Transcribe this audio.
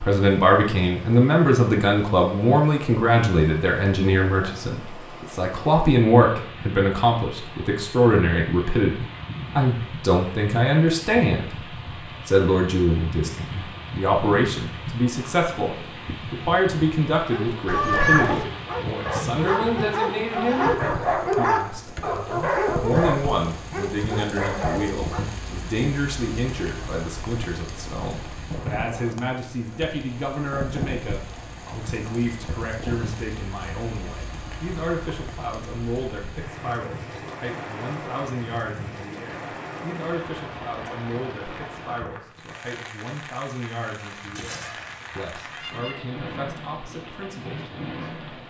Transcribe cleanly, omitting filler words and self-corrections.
President Barbicane and the members of the gun club warmly congratulated their engineer Murchison. The Cyclopean work had been accomplished with extraordinary rapidity. "I don't think I understand," said Lord Julian distantly. "The operation, to be successful, required to be conducted with great rapidity." "Lord Sunderland designated him?" he asked. More than one, in digging underneath the wheel, was dangerously injured by the splinters of the stone. "But as His Majesty's Deputy Governor of Jamaica, I will take leave to correct your mistake in my own way." These artificial clouds unrolled their thick spirals to a height of 1,000 yards into the air. Yes, Barbicane professed opposite principles to these.